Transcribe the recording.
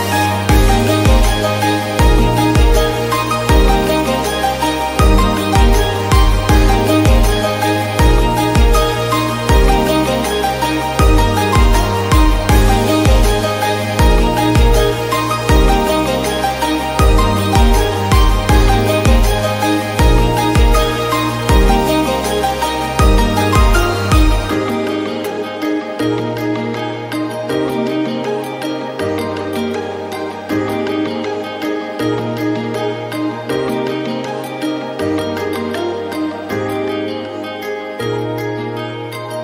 (no speech)